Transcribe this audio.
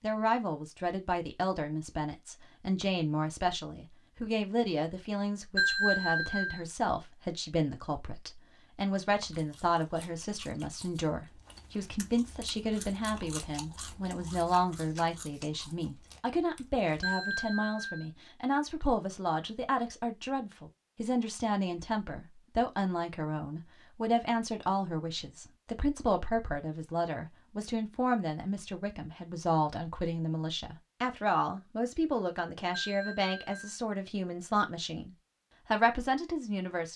Their arrival was dreaded by the elder Miss Bennets, and Jane more especially, who gave Lydia the feelings which would have attended herself had she been the culprit, and was wretched in the thought of what her sister must endure. She was convinced that she could have been happy with him when it was no longer likely they should meet. I could not bear to have her 10 miles from me, and as for Purvis Lodge, the attics are dreadful. His understanding and temper, though unlike her own, would have answered all her wishes. The principal purport of his letter was to inform them that Mr. Wickham had resolved on quitting the militia. After all, most people look on the cashier of a bank as a sort of human slot machine. Have represented his university